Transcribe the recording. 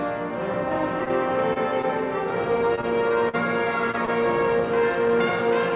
(no speech)